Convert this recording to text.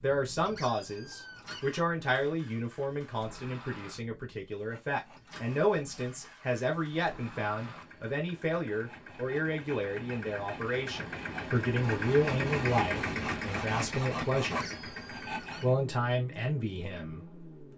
There are some causes which are entirely uniform and constant in producing a particular effect, and no instance has ever yet been found of any failure or irregularity in their operation. Forgetting the real aim of life and grasping at pleasure will in time envy him